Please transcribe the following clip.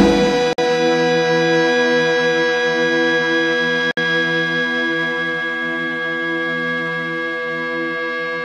(no speech)